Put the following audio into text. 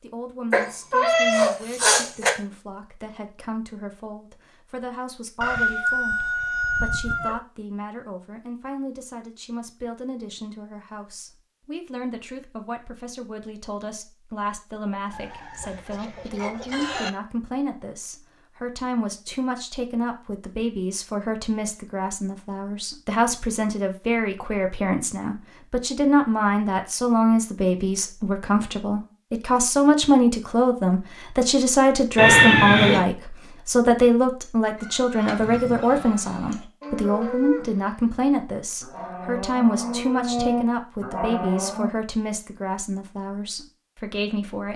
The old woman scarcely knew where to keep this new flock that had come to her fold, for the house was already full. But she thought the matter over and finally decided she must build an addition to her house. "We've learned the truth of what Professor Woodley told us last Philomathic," said Phil, but the old woman did not complain at this. Her time was too much taken up with the babies for her to miss the grass and the flowers. The house presented a very queer appearance now, but she did not mind that so long as the babies were comfortable. It cost so much money to clothe them that she decided to dress them all alike, so that they looked like the children of a regular orphan asylum. But the old woman did not complain at this. Her time was too much taken up with the babies for her to miss the grass and the flowers. "Forgave me for it,"